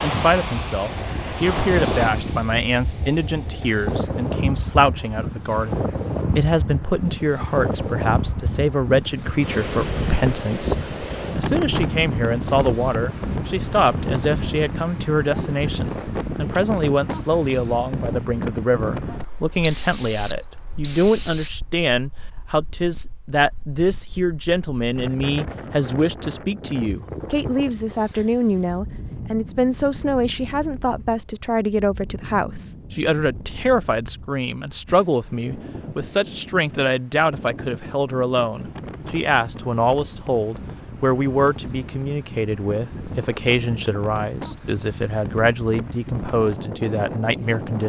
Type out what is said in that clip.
In spite of himself, he appeared abashed by my aunt's indigent tears, and came slouching out of the garden. "It has been put into your hearts, perhaps, to save a wretched creature from repentance." As soon as she came here and saw the water, she stopped as if she had come to her destination, and presently went slowly along by the brink of the river, looking intently at it. "You don't understand how 'tis that this here gentleman and me has wished to speak to you." "Kate leaves this afternoon, you know, and it's been so snowy she hasn't thought best to try to get over to the house." She uttered a terrified scream and struggled with me with such strength that I doubt if I could have held her alone. She asked, when all was told, where we were to be communicated with if occasion should arise, as if it had gradually decomposed into that nightmare condition.